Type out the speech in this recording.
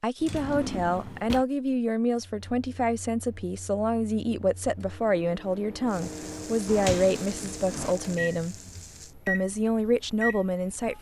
I keep a hotel, and I'll give you your meals for 25 cents apiece so long as you eat what's set before you and hold your tongue, was the irate Mrs. Buck's ultimatum. Is the only rich nobleman in sight